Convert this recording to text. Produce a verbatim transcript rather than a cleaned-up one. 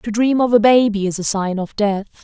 To dream of a baby is a sign of death.